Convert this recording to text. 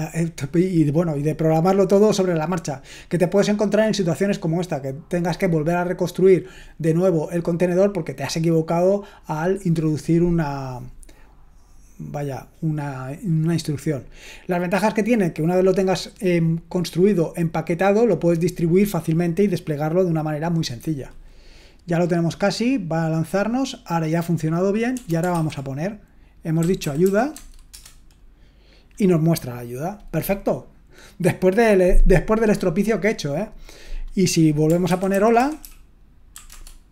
Y bueno, y de programarlo todo sobre la marcha, que te puedes encontrar en situaciones como esta, que tengas que volver a reconstruir de nuevo el contenedor porque te has equivocado al introducir una instrucción. Las ventajas que tiene, que una vez lo tengas construido, empaquetado, lo puedes distribuir fácilmente y desplegarlo de una manera muy sencilla. Ya lo tenemos casi, va a lanzarnos, ahora ya ha funcionado bien y ahora vamos a poner, hemos dicho ayuda y nos muestra la ayuda. Perfecto. Después del estropicio que he hecho, Y si volvemos a poner hola,